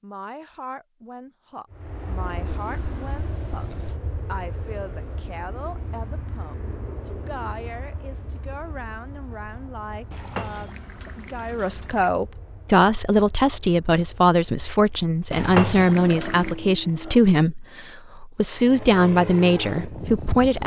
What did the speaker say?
My heart went hop, my heart went hop. I filled the kettle at the pump. To gyre is to go round and round like a gyroscope. Doss, a little testy about his father's misfortunes and unceremonious applications to him, was soothed down by the Major, who pointed